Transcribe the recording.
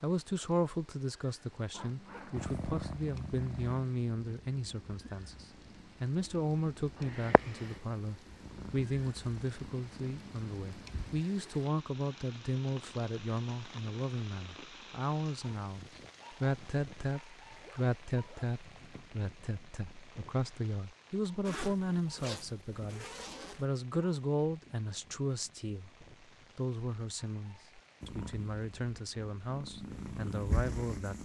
I was too sorrowful to discuss the question, which would possibly have been beyond me under any circumstances, and Mr. Omer took me back into the parlour, breathing with some difficulty on the way. We used to walk about that dim old flat at Yarmouth in a loving manner, hours and hours. Rat-tat-tat, rat-tat-tat, rat-tat-tat, across the yard. He was but a poor man himself, said Peggy, but as good as gold and as true as steel. Those were her similes. Between my return to Salem House and the arrival of that